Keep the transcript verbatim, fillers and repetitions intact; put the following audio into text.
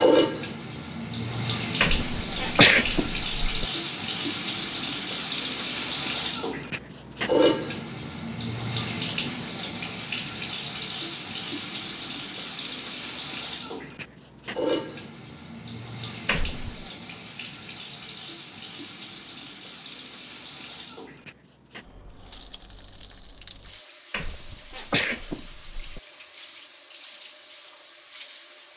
(no speech)